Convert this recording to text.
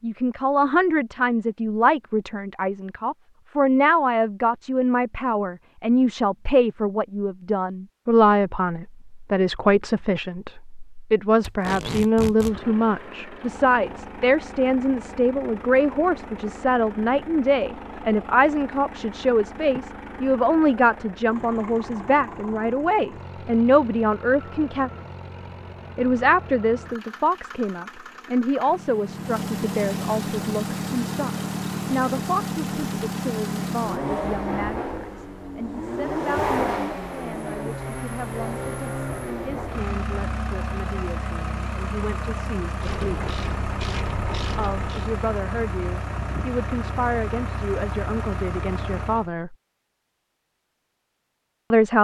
"You can call 100 times if you like," returned Eisenkopf, "for now I have got you in my power, and you shall pay for what you have done." "Rely upon it, that is quite sufficient. It was perhaps even a little too much. Besides, there stands in the stable a grey horse which is saddled night and day, and if Eisenkopf should show his face, you have only got to jump on the horse's back and ride away, and nobody on earth can catch." It was after this that the fox came up, and he also was struck with the bear's altered look and stopped. Now the fox was particularly fond of young magpies, and he set about making a plan by which he could have one for dinner. His hands let slip Medea's hand, and he went to seize the flute. "Oh, if your brother heard you, he would conspire against you as your uncle did against your father."